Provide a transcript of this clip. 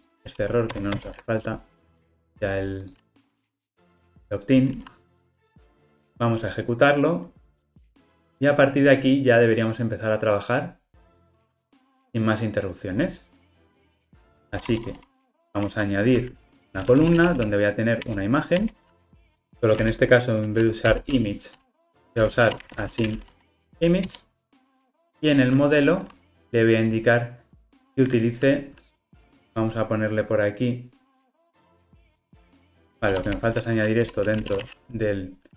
este error que no nos hace falta. Ya el opt-in. Vamos a ejecutarlo. Y a partir de aquí ya deberíamos empezar a trabajar sin más interrupciones. Así que vamos a añadir una columna donde voy a tener una imagen. Solo que en este caso, en vez de usar image, voy a usar async image. Y en el modelo le voy a indicar que utilice, vamos a ponerle por aquí. Vale, lo que me falta es añadir esto dentro del